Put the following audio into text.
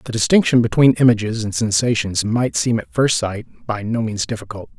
The distinction between images and sensations might seem at first sight by no means difficult.